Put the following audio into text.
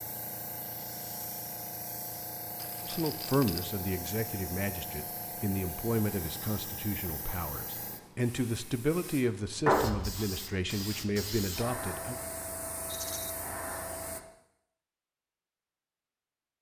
Personal firmness of the executive magistrate in the employment of his constitutional powers, and to the stability of the system of administration which may have been adopted